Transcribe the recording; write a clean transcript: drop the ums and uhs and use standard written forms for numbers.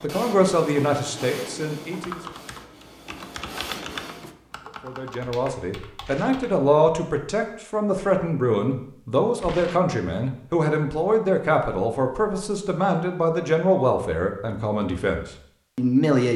The Congress of the United States in 18... for their generosity, enacted a law to protect from the threatened ruin those of their countrymen who had employed their capital for purposes demanded by the general welfare and common defense. Humiliate